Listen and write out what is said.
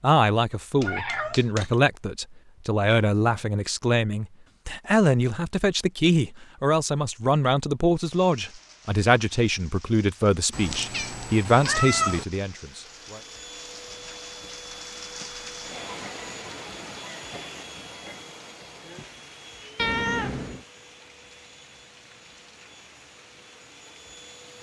I, like a fool, didn't recollect that, till I heard her laughing and exclaiming, "Ellen, you'll have to fetch the key, or else I must run round to the porter's lodge." And his agitation precluded further speech. He advanced hastily to the entrance.